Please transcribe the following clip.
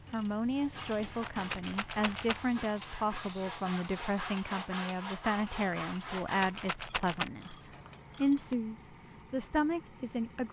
harmonious joyful company as different as possible from the depressing company of the sanitariums will add its pleasantness. In sooth, the stomach is a